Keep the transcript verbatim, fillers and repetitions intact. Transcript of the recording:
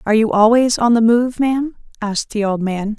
"Are you always on the move, ma'am?" asked the old man.